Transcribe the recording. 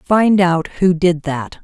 Find out who did that.